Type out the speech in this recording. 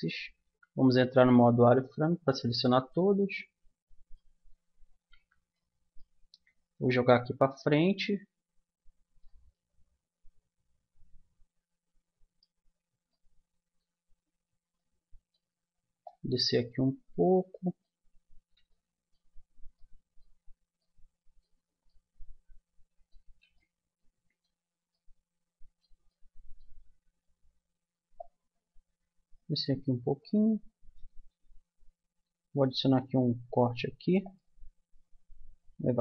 Vamos entrar no modo wireframe para selecionar todos. Vou jogar aqui para frente. Descer aqui um pouco. Descer aqui um pouquinho. Vou adicionar aqui um corte aqui.